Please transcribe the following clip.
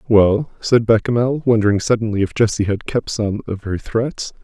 "Well," said Bechamel, wondering suddenly if Jessie had kept some of her threats.